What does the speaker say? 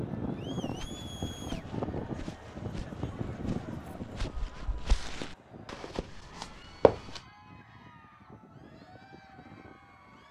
(no speech)